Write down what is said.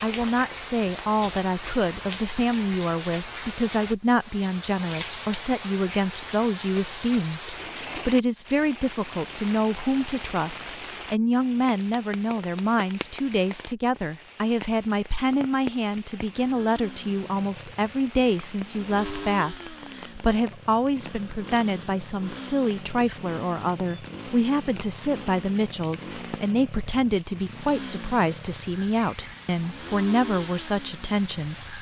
I will not say all that I could of the family you are with, because I would not be ungenerous or set you against those you esteem. But it is very difficult to know whom to trust, and young men never know their minds 2 days together. I have had my pen in my hand to begin a letter to you almost every day since you left Bath, but have always been prevented by some silly trifler or other. We happened to sit by the Mitchells, and they pretended to be quite surprised to see me out, and never were such attentions.